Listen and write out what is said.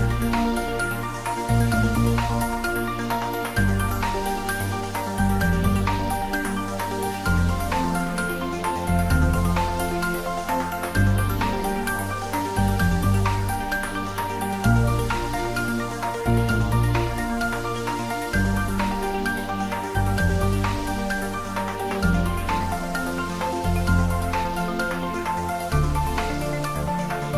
(no speech)